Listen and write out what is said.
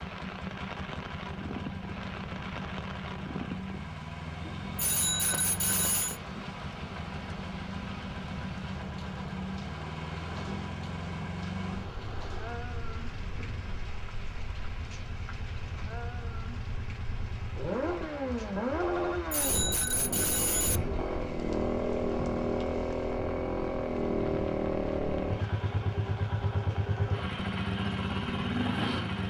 (no speech)